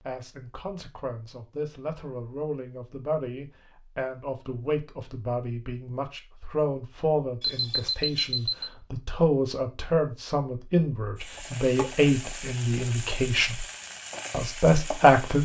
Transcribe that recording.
as a consequence of this lateral rolling of the body and of the weight of the body being much thrown forward in gestation, the toes are turned somewhat inward. They aid in the indication. As best acted